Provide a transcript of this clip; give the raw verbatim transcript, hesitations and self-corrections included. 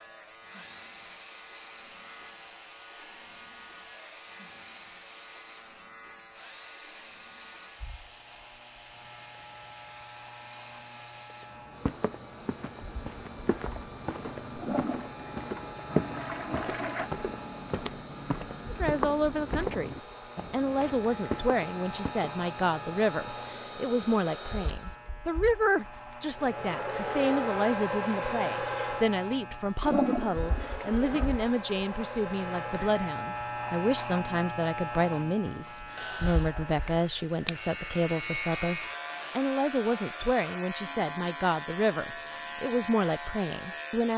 はい。はい。He drives all over the country. And Eliza wasn't swearing when she said, "My God, the river." It was more like praying. "The river!" Just like that, the same as Eliza did in the play. Then I leaped from puddle to puddle, and Living and Emma Jane pursued me like the bloodhounds. "I wish sometimes that I could bridle Minnie's," murmured Rebecca as she went to set the table for supper. And Eliza wasn't swearing when she said, "My God, the river." It was more like praying. When